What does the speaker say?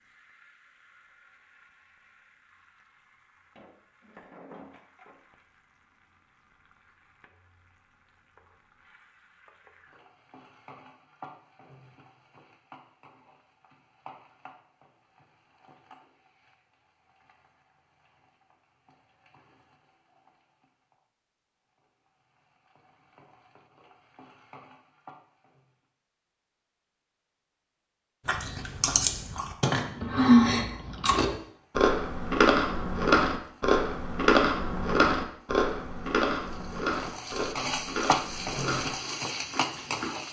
(no speech)